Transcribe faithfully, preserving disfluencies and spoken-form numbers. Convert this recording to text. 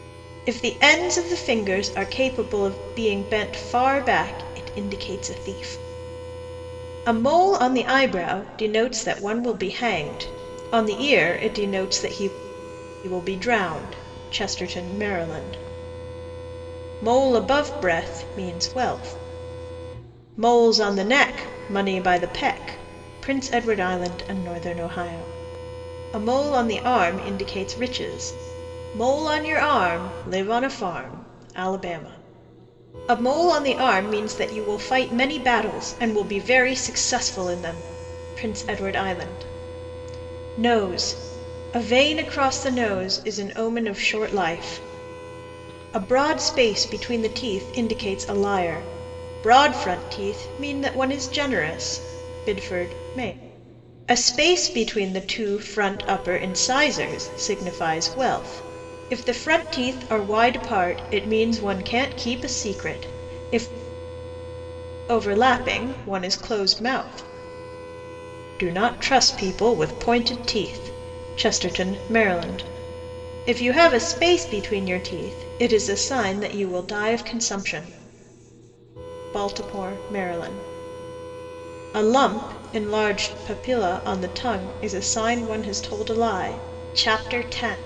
If the ends of the fingers are capable of being bent far back, it indicates a thief. A mole on the eyebrow denotes that one will be hanged. On the ear, it denotes that he, he will be drowned. Chesterton, Maryland. Mole above breath means wealth. Moles on the neck, money by the peck. Prince Edward Island and Northern Ohio. A mole on the arm indicates riches. Mole on your arm, live on a farm. Alabama. A mole on the arm means that you will fight many battles and will be very successful in them. Prince Edward Island. Nose. A vein across the nose is an omen of short life. A broad space between the teeth indicates a liar. Broad front teeth mean that one is generous. Bidford, Maine. A space between the two front upper incisors signifies wealth. If the front teeth are wide apart, it means one can't keep a secret. If overlapping, one is closed-mouthed. Do not trust people with pointed teeth. Chesterton, Maryland. If you have a space between your teeth, it is a sign that you will die of consumption. Baltimore, Maryland. A lump, enlarged papilla on the tongue, is a sign one has told a lie. Chapter ten.